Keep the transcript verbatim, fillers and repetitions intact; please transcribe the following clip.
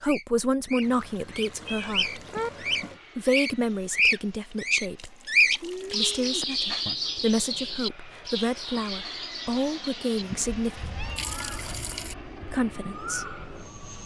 Hope was once more knocking at the gates of her heart. Vague memories had taken definite shape. The mysterious letter, the message of hope, the red flower, all were gaining significance. Confidence.